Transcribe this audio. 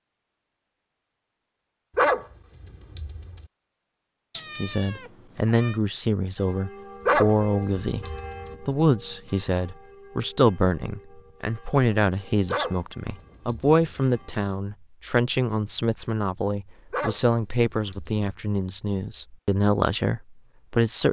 he said, and then grew serious over poor Ogilvy. The woods, he said, were still burning, and pointed out a haze of smoke to me. A boy from the town, trenching on Smith's Monopoly, was selling papers with the afternoon's news. He had no leisure, but it certainly